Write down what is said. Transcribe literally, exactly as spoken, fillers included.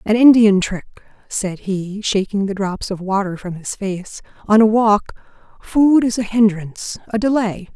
"An Indian trick," said he, shaking the drops of water from his face. "On a walk, food is a hindrance, a delay.